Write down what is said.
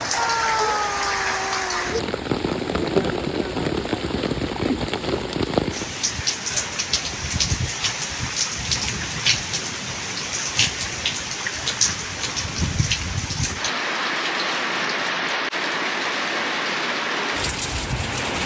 (no speech)